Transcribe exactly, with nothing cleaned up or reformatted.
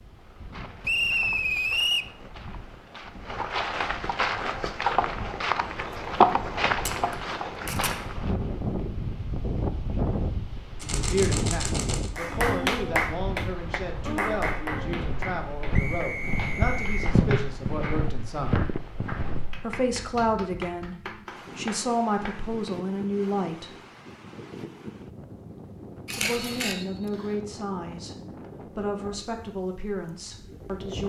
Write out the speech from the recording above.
Dear to Pat, the caller knew that long-serving shed too well to use years of travel over the road, not to be suspicious of what lurked inside. Her face clouded again. She saw my proposal in a new light. It was an inn of no great size, but of respectable appearance.